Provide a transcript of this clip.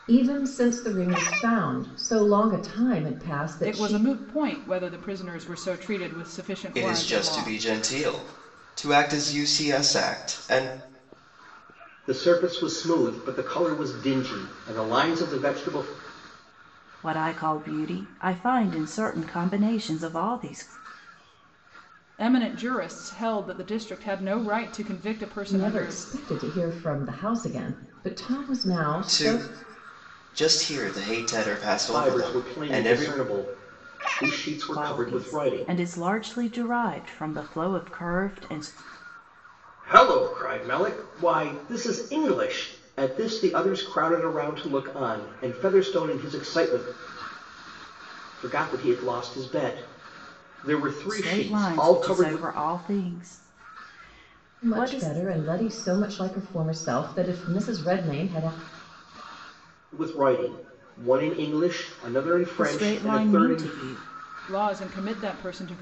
Even since the ring was found, so long a time had passed that it was a moot point whether the prisoners were so treated with sufficient warrant. It is just to be genteel, to act as you see us act, and... The surface was smooth, but the color was dingy, and the lines of the vegetable... What I call beauty, I find in certain combinations of all these. Eminent jurists held that the district had no right to convict a person never expected to hear from the House again, but Tom was now just here the hay tedder passed over them, were plainly and discernible. These sheets were covered with writing, and is largely derived from the flow of curved and... Hello, cried Melek. Why, this is English. At this, the others crowded around to look on, and Featherstone in his excitement forgot that he had lost his bet. There were 3 sheets, all covered over all things. Much better, and Letty so much like her former self that if Mrs. Redmayne had a... with writing, one in English, another in French, and a third in... Laws and commit that person to